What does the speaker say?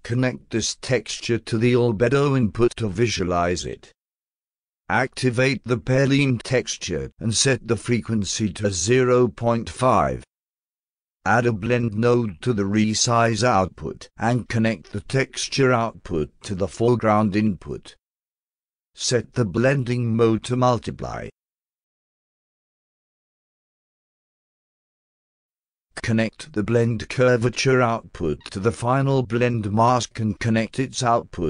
Connect this texture to the albedo input to visualize it. Activate the Perlene texture and set the frequency to 0.5. Add a blend node to the resize output and connect the texture output to the foreground input. Set the blending mode to multiply. Connect the blend curvature output to the final blend mask and connect its output